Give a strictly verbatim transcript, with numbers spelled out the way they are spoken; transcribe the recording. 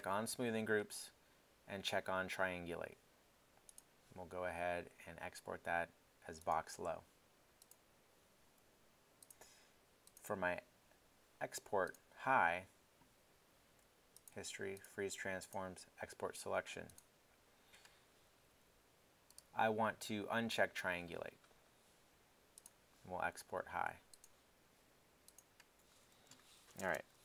on smoothing groups and check on triangulate. We'll go ahead and export that as box low. For my export high, history, freeze transforms, export selection, I want to uncheck triangulate. We'll export high. Alright,